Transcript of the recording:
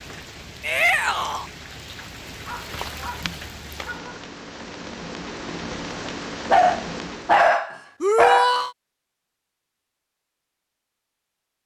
(no speech)